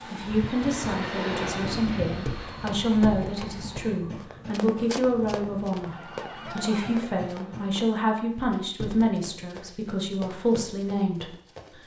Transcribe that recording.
If you can decipher what is written here, I shall know that it is true, and will give you a robe of honour. But if you fail, I shall have you punished with many strokes, because you are falsely named."